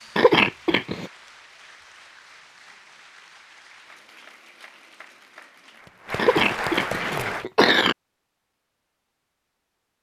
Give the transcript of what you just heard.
(no speech)